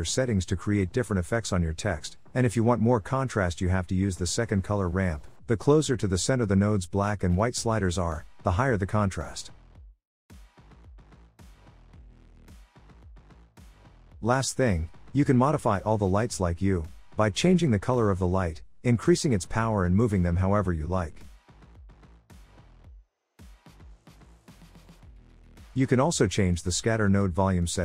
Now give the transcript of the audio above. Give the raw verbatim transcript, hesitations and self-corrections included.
settings to create different effects on your text, and if you want more contrast you have to use the second color ramp. The closer to the center the node's black and white sliders are, the higher the contrast. Last thing, you can modify all the lights like you, by changing the color of the light, increasing its power and moving them however you like. You can also change the scatter node volume setting.